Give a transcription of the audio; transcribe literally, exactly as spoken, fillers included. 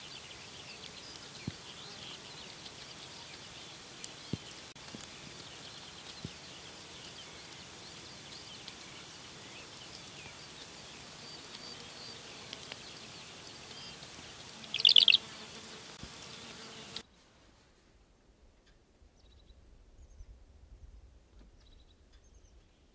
(no speech)